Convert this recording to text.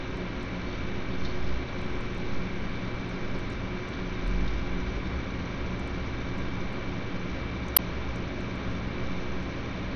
(no speech)